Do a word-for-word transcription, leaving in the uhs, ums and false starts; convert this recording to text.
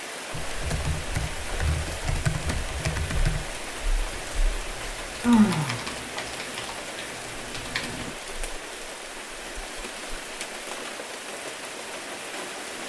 (no speech)